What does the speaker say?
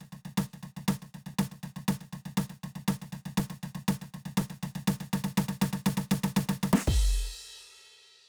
(no speech)